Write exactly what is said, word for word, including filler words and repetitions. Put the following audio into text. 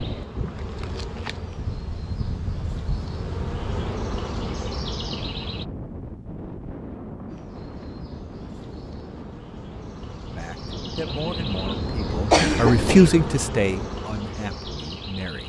That more and more people are refusing to stay unhappily married.